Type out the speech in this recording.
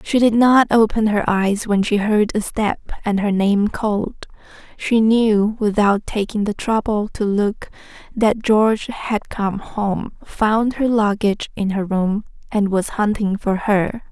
She did not open her eyes when she heard a step and her name called. She knew, without taking the trouble to look, that George had come home, found her luggage in her room, and was hunting for her.